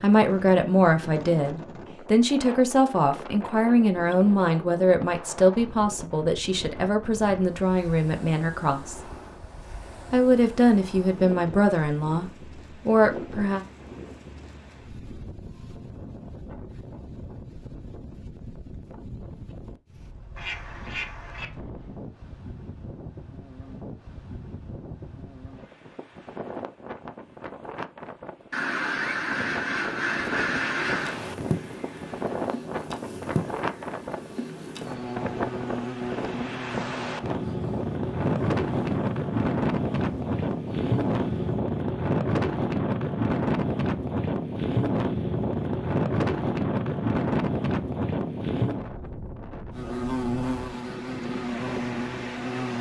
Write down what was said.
I might regret it more if I did." Then she took herself off, inquiring in her own mind whether it might still be possible that she should ever preside in the drawing-room at Manor Cross. "I would have done if you had been my brother-in-law, or perhaps..."